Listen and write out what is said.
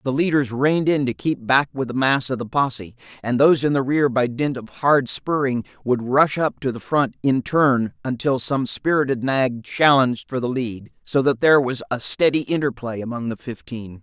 The leaders reined in to keep back with the mass of the posse, and those in the rear, by dint of hard spurring, would rush up to the front in turn until some spirited nag challenged for the lead, so that there was a steady interplay among the 15.